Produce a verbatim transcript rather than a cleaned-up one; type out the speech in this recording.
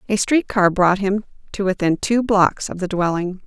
A streetcar brought him to within two blocks of the dwelling.